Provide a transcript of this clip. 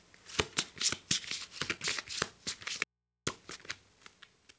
(no speech)